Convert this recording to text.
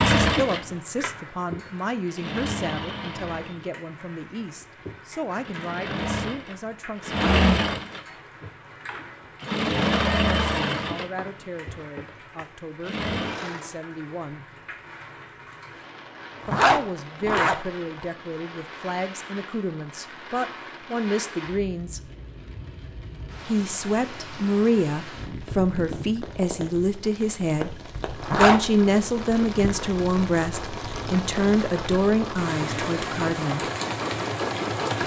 Mrs. Phillips insists upon my using her saddle until I can get one from the East, so I can ride as soon as our trunks come in. Colorado Territory, October 1871. The hall was very prettily decorated with flags and accoutrements, but one missed the greens. He swept Maria from her feet as he lifted his head. Then she nestled them against her warm breast and turned adoring eyes toward the cardinal.